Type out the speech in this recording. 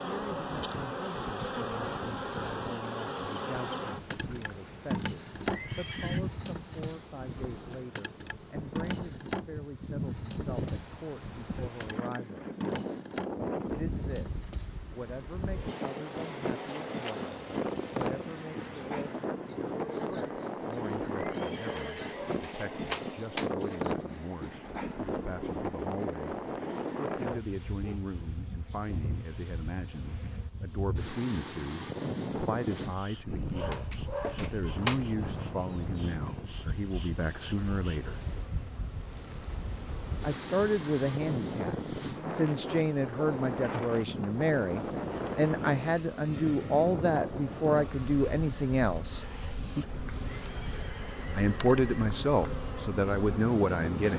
But followed some 4 or 5 days later, and Brandon had fairly settled himself at court before her arrival. It is this: whatever makes others unhappy is one, whatever makes the world happier is 3. More interested than ever, the detective, just avoiding Mrs. Morris, who was passing through the hallway, slipped into the adjoining room, and finding, as he had imagined, a door between the two, applied his eye to the keyhole. There is no use in following him now, for he will be back sooner or later. I started with a handicap, since Jane had heard my declaration to Mary, and I had to undo all that before I could do anything else. I imported it myself, so that I would know what I am getting.